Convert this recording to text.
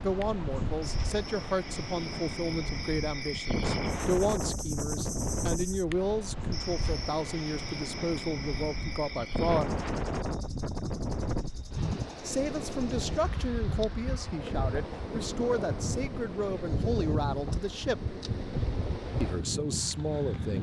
Go on, mortals, set your hearts upon the fulfillment of great ambitions. Go on, schemers, and in your wills, control for 1,000 years the disposal of the wealth you got by fraud. Save us from destruction, Encolpius, he shouted. Restore that sacred robe and holy rattle to the ship. For so small a thing.